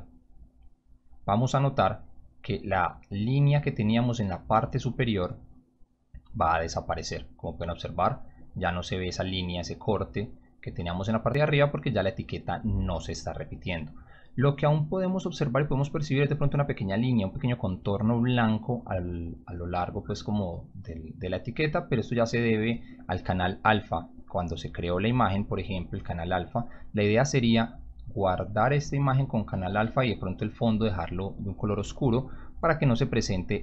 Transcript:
vamos a notar que la línea que teníamos en la parte superior va a desaparecer. Como pueden observar, ya no se ve esa línea, ese corte que teníamos en la parte de arriba, porque ya la etiqueta no se está repitiendo. Lo que aún podemos observar y podemos percibir es de pronto una pequeña línea, un pequeño contorno blanco a lo largo pues como de la etiqueta, pero esto ya se debe al canal alfa. Cuando se creó la imagen, por ejemplo, el canal alfa, la idea sería guardar esta imagen con canal alfa y de pronto el fondo dejarlo de un color oscuro para que no se presente